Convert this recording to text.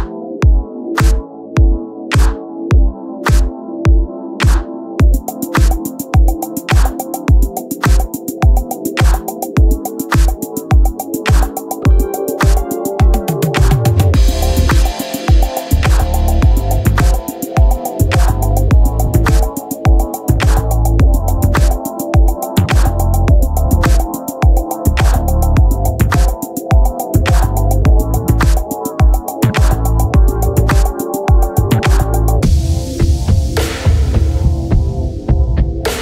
(no speech)